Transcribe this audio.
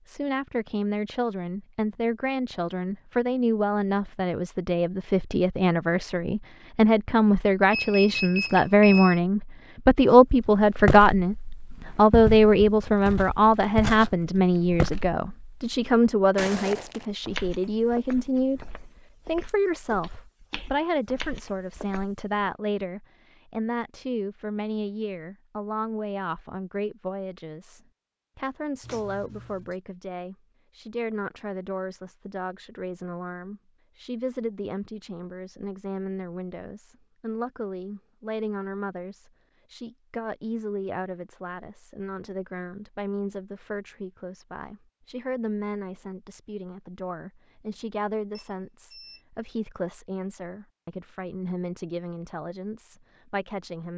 Soon after came their children, and their grandchildren, for they knew well enough that it was the day of the 50th anniversary, and had come with their gratulations that very morning. But the old people had forgotten it, although they were able to remember all that had happened many years ago. "Did she come to Wuthering Heights because she hated you?" I continued. "Think for yourself. But I had a different sort of sailing to that later, and that too for many a year, a long way off on great voyages." Catherine stole out before break of day. She dared not try the doors lest the dogs should raise an alarm. She visited the empty chambers and examined their windows, and luckily, lighting on her mother's, she got easily out of its lattice and onto the ground by means of the fir tree close by. She heard the men I sent disputing at the door, and she gathered the sense of Heathcliff's answer. I could frighten him into giving intelligence by catching him